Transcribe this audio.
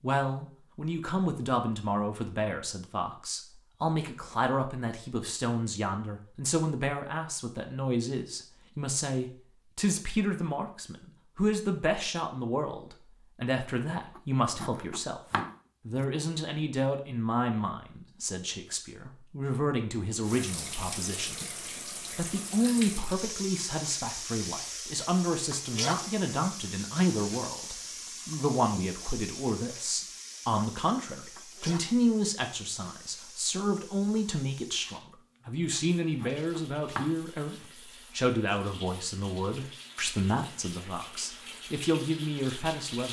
"Well, when you come with Dobbin tomorrow for the bear," said the fox, "I'll make a clatter up in that heap of stones yonder, and so when the bear asks what that noise is, you must say, ''Tis Peter the marksman, who is the best shot in the world,' and after that you must help yourself." "There isn't any doubt in my mind," said Shakespeare, reverting to his original proposition, "that the only perfectly satisfactory life is under a system not yet adopted in either world, the one we have quitted or this. On the contrary, continuous exercise served only to make it stronger." "Have you seen any bears about here, Eric?" shouted out a voice in the wood. "Worse than that," said the fox, "if you'll give me your fattest leather."